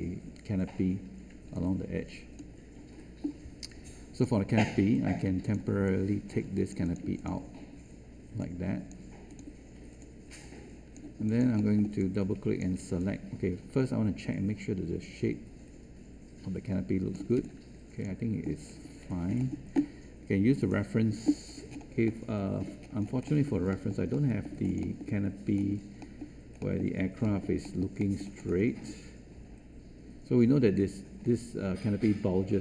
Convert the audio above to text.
canopy along the edge. So for the canopy, I can temporarily take this canopy out like that. And then I'm going to double click and select. Okay, first I want to check and make sure that the shape of the canopy looks good. Okay, I think it is fine. You can use the reference. If unfortunately for the reference, I don't have the canopy where the aircraft is looking straight. So we know that this canopy bulges